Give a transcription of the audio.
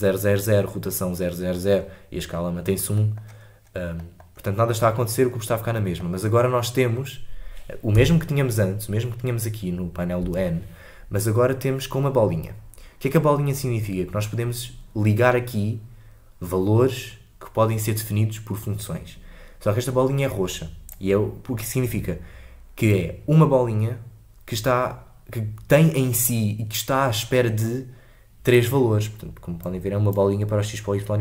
000, rotação 000 e a escala mantém-se 1. Portanto, nada está a acontecer, o cubo está a ficar na mesma. Mas agora nós temos o mesmo que tínhamos antes, o mesmo que tínhamos aqui no painel do N, mas agora temos com uma bolinha. O que é que a bolinha significa? Que nós podemos ligar aqui valores que podem ser definidos por funções. Só que esta bolinha é roxa. E o que significa? Que é uma bolinha que tem em si e que está à espera de 3 valores. Portanto, como podem ver, é uma bolinha para o x, para o y